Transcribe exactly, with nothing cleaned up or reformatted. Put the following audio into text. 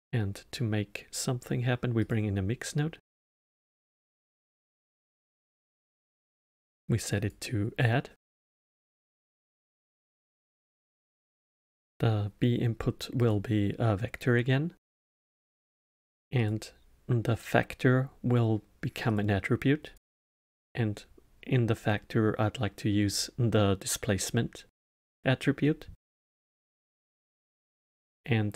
And to make something happen, we bring in a mix node. We set it to add. The B input will be a vector again. And the factor will become an attribute. And in the factor, I'd like to use the displacement attribute. And